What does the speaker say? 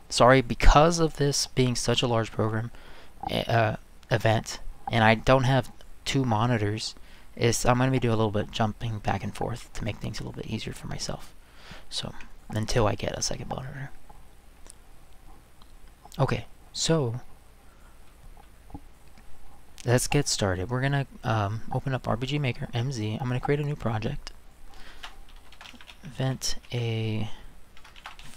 sorry, because of this being such a large program event, and I don't have 2 monitors, I'm going to be doing a little bit jumping back and forth to make things a little bit easier for myself. So until I get a second monitor. Okay, so let's get started. We're gonna open up RPG Maker MZ. I'm gonna create a new project. Invent a